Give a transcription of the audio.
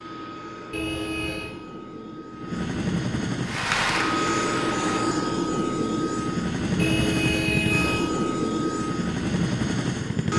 (no speech)